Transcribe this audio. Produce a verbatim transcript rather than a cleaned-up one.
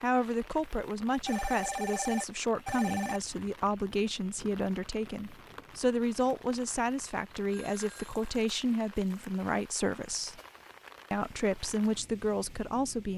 However, the culprit was much impressed with a sense of shortcoming as to the obligations he had undertaken, so the result was as satisfactory as if the quotation had been from the right service. Out trips in which the girls could also be